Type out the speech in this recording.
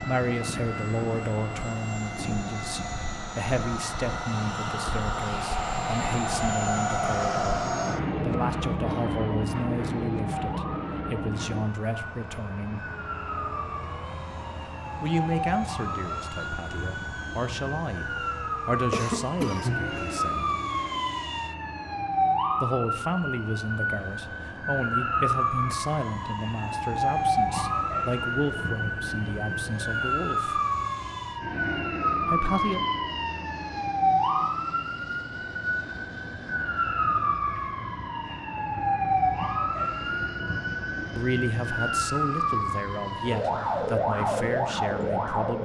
Marius heard the lower door turn on its hinges, a heavy step mounted the staircase, and hastened along the corridor. The latch of the hovel was noisily lifted. It was Jondrette returning. Will you make answer, dearest Hypatia, or shall I? Or does your silence give consent? The whole family was in the garret, only it had been silent in the master's absence, like wolf robes in the absence of the wolf. Hypatia... really have had so little thereof yet, that my fair share may probably